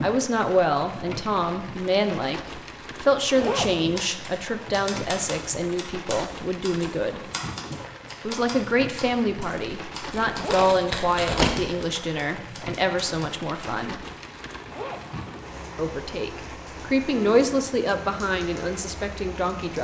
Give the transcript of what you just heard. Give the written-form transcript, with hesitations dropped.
I was not well, and Tom, manlike, felt sure the change, a trip down to Essex and new people, would do me good. It was like a great family party, not dull and quiet like the English dinner, and ever so much more fun. Overtake. Creeping noiselessly up behind an unsuspecting donkey driver,